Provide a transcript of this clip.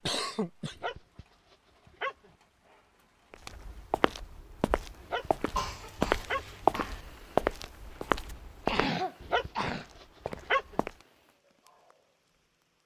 (no speech)